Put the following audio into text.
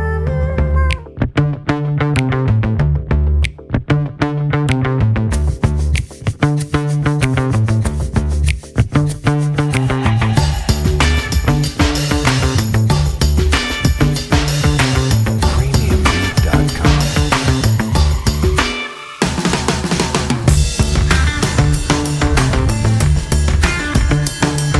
(no speech)